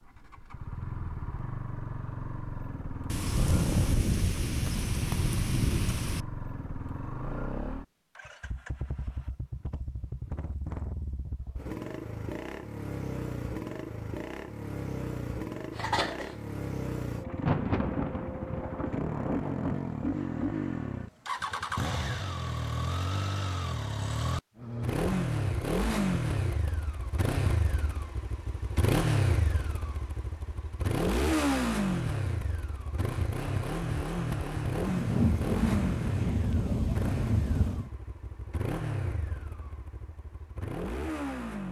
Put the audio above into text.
(no speech)